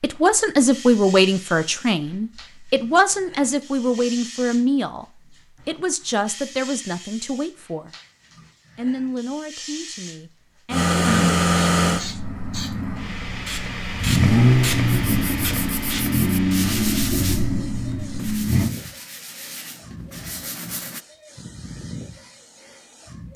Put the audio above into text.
It wasn't as if we were waiting for a train. It wasn't as if we were waiting for a meal. It was just that there was nothing to wait for. And then Lenora came to me and...